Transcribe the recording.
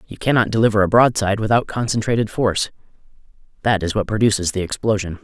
You cannot deliver a broadside without concentrated force. That is what produces the explosion.